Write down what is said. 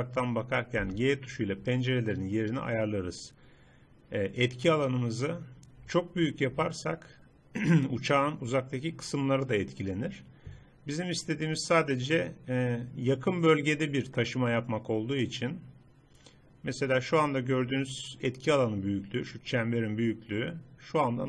Uzaktan bakarken G tuşuyla pencerelerin yerini ayarlarız. Etki alanımızı çok büyük yaparsak uçağın uzaktaki kısımları da etkilenir. Bizim istediğimiz sadece yakın bölgede bir taşıma yapmak olduğu için, mesela şu anda gördüğünüz etki alanı büyüklüğü, şu çemberin büyüklüğü şu anda